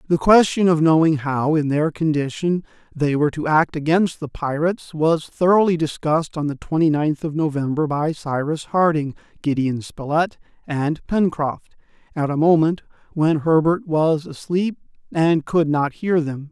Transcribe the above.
The question of knowing how, in their condition, they were to act against the pirates was thoroughly discussed on the 29th of November by Cyrus Harding, Gideon Spilett, and Pencroft, at a moment when Herbert was asleep and could not hear them.